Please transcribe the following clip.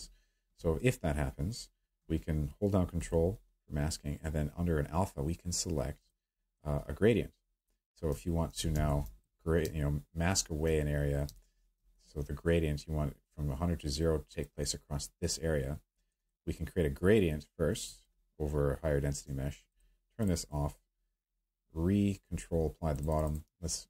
So if that happens, we can hold down control for masking, and then under an alpha, we can select a gradient. So if you want to now mask away an area, so the gradient you want from 100 to 0 to take place across this area, we can create a gradient first over a higher density mesh, turn this off, re-control apply at the bottom. Let's